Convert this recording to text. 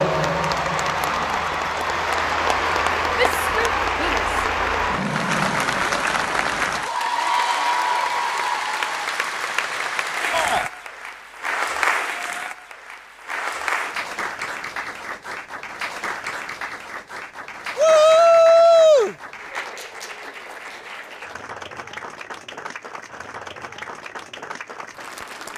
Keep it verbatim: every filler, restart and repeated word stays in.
(no speech)